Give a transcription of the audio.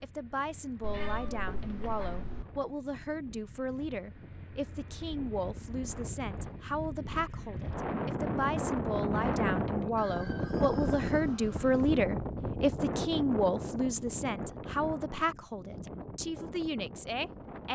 If the bison bull lie down and wallow, what will the herd do for a leader? If the king wolf lose the scent, how will the pack hold it? If the bison bull lie down and wallow, what will the herd do for a leader? If the king wolf lose the scent, how will the pack hold it? Chief of the eunuchs, eh?